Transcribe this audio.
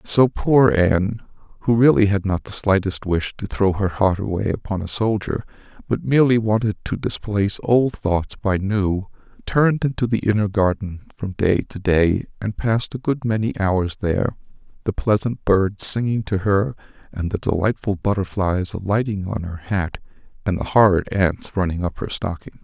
So poor Anne, who really had not the slightest wish to throw her heart away upon a soldier, but merely wanted to displace old thoughts by new, turned into the inner garden from day to day, and passed a good many hours there, the pleasant birds singing to her, and the delightful butterflies alighting on her hat, and the horrid ants running up her stocking.